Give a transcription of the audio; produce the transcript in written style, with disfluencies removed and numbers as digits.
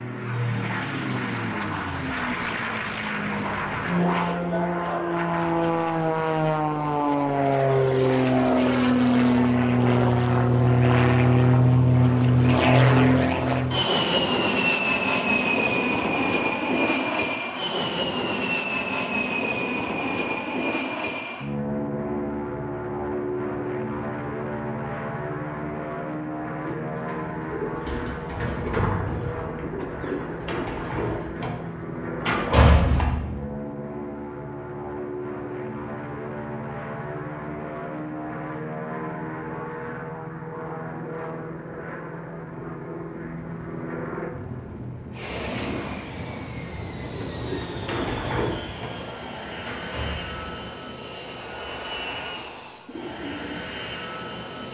(no speech)